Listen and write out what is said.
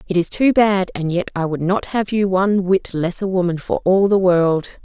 It is too bad, and yet I would not have you one whit less a woman for all the world.